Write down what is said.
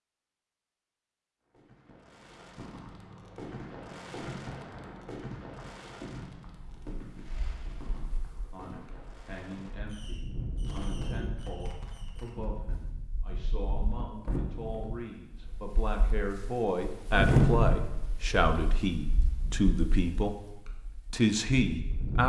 On it, hanging empty, on a tent pole above him, I saw a monk in tall reeds, a black-haired boy at play, shouted he to the people. 'Tis he,